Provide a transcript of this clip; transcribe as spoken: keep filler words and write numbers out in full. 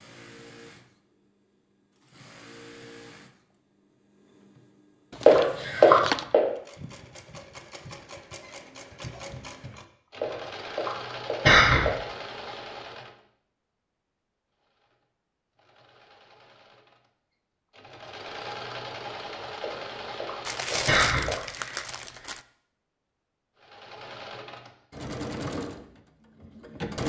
(no speech)